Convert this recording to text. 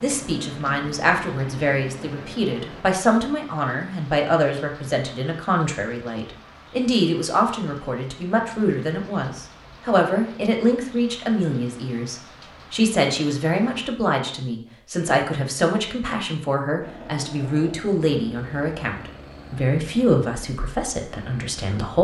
This speech of mine was afterwards variously repeated, by some to my honor, and by others represented in a contrary light. Indeed, it was often reported to be much ruder than it was. However, it at length reached Amelia's ears. She said she was very much obliged to me, since I could have so much compassion for her as to be rude to a lady on her account. Very few of us who profess it can understand the whole